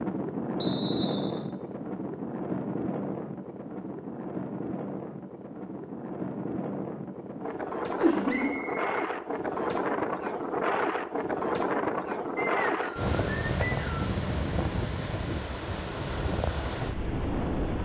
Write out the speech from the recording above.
(no speech)